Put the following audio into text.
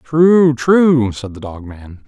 "True, true," said the Dog Man.